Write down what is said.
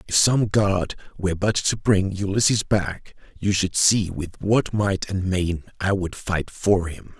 If some god were but to bring Ulysses back, you should see with what might and main I would fight for him."